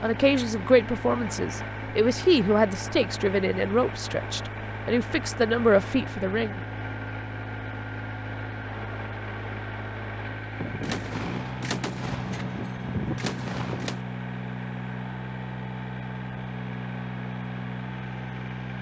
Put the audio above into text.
On occasions of great performances, it was he who had the stakes driven in and ropes stretched, and who fixed the number of feet for the ring.